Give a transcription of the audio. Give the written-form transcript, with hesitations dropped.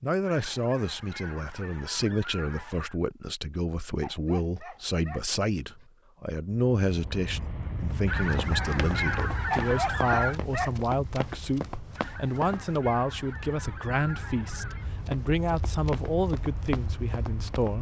Now that I saw the Smeaton letter and the signature of the first witness to Gilverthwaite's will side by side, I had no hesitation in thinking as Mr. Lindsay did. The roast fowl or some wild duck soup, and once in a while she would give us a grand feast and bring out some of all the good things we had in store.